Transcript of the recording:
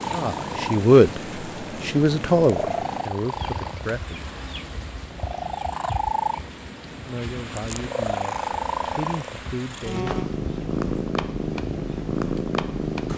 Ah, she would. She was a taller one, and Ruth took a breath in. Know your valued meal. Waiting for food, babe.